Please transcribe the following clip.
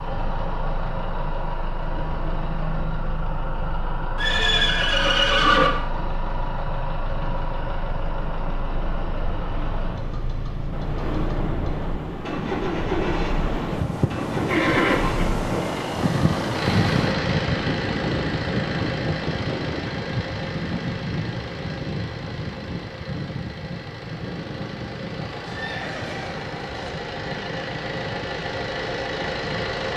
(no speech)